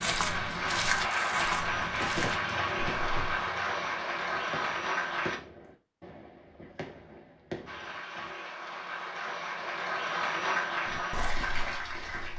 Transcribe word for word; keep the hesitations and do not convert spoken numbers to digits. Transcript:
(no speech)